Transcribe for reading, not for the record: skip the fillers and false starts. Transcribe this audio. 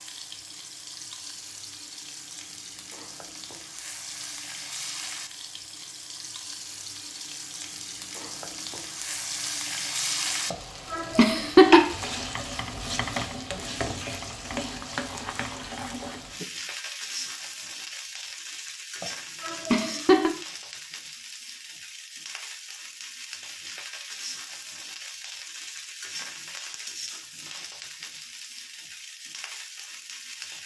(no speech)